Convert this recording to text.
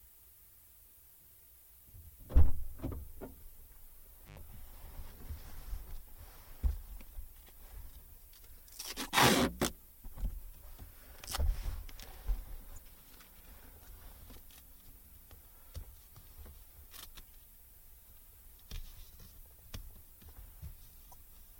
(no speech)